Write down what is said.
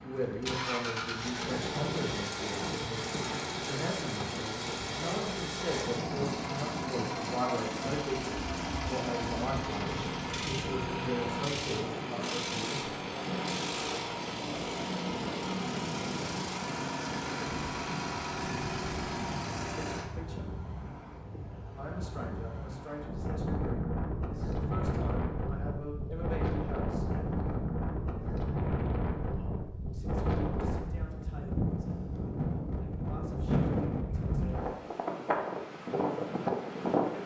where even one of the deepest controversies in ethnomusing challenged the shift that feels not towards broader exploitation, but a wildlife issues being associated with conservation. Picture. I am a stranger to such a degree. This is the first time I have ever been to Paris. Since we sit down to table, said the guide, a glass of champagne into his hand.